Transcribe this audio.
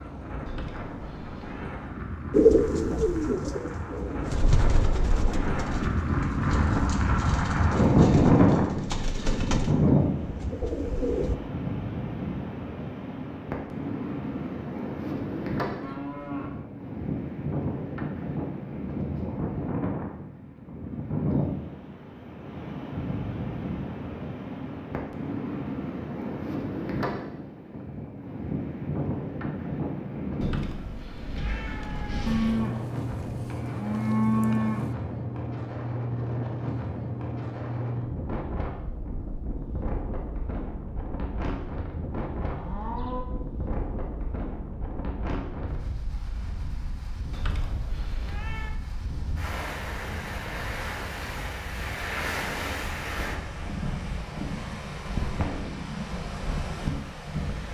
(no speech)